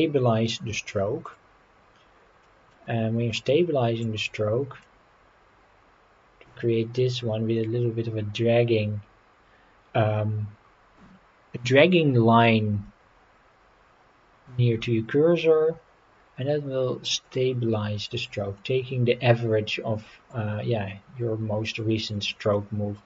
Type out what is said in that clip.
stabilize the stroke. And when you're stabilizing the stroke, to create this one with a little bit of a dragging line near to your cursor, and that will stabilize the stroke, taking the average of your most recent stroke movement.